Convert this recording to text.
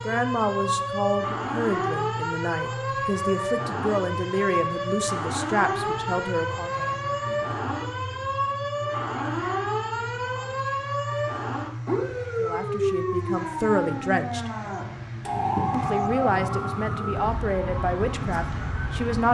Grandma was called hurriedly in the night, because the afflicted girl in delirium had loosened the straps which held her upon her. Until after she had become thoroughly drenched. Once they realized it was meant to be operated by witchcraft, she was not